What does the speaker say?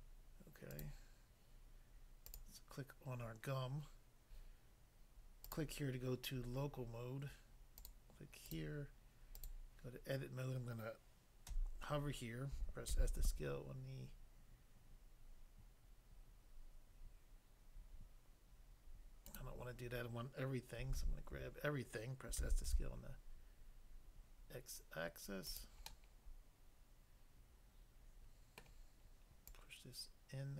Okay. Let's click on our gum. Click here to go to local mode. Click here. Go to edit mode. I'm going to hover here. Press S to scale on the I don't want to do that. I want everything, so I'm going to grab everything. Press S to scale on the X-axis. Push this in